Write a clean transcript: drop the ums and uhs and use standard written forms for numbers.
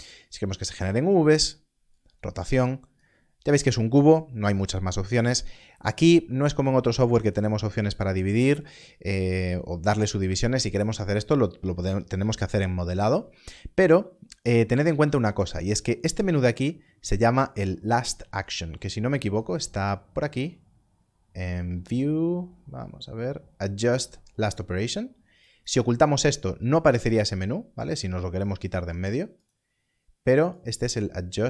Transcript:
Si queremos que se generen Vs, rotación. Ya veis que es un cubo, no hay muchas más opciones. Aquí no es como en otro software que tenemos opciones para dividir o darle subdivisiones. Si queremos hacer esto tenemos que hacer en modelado. Pero tened en cuenta una cosa, y es que este menú de aquí se llama el Last Action, que si no me equivoco está por aquí. En View, vamos a ver, Adjust Last Operation. Si ocultamos esto no aparecería ese menú, ¿vale? Si nos lo queremos quitar de en medio. Pero este es el Adjust